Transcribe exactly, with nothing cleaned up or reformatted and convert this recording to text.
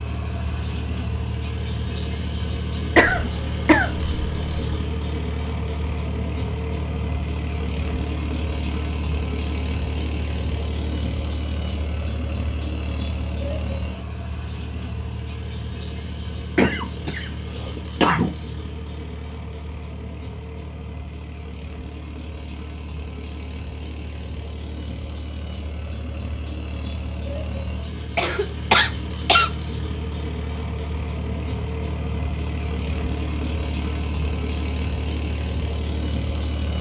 (no speech)